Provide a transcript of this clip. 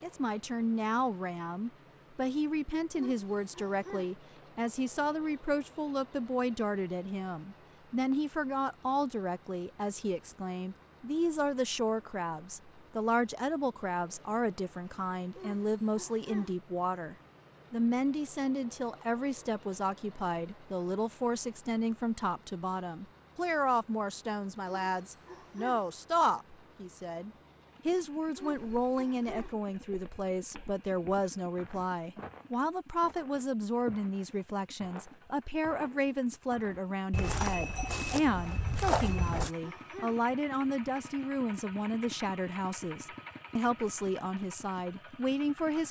"It's my turn now, Ram." But he repented his words directly, as he saw the reproachful look the boy darted at him. Then he forgot all directly, as he exclaimed, "These are the shore crabs. The large edible crabs are a different kind, and live mostly in deep water." The men descended till every step was occupied, the little force extending from top to bottom. "Clear off more stones, my lads. No, stop," he said. His words went rolling and echoing through the place, but there was no reply. While the prophet was absorbed in these reflections, a pair of ravens fluttered around his head, and, croaking loudly, alighted on the dusty ruins of one of the shattered houses. Helplessly on his side, waiting for his